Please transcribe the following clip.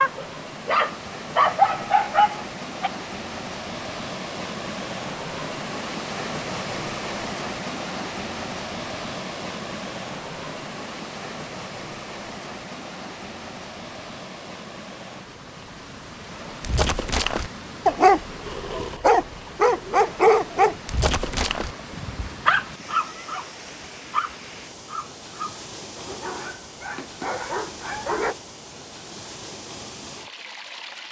(no speech)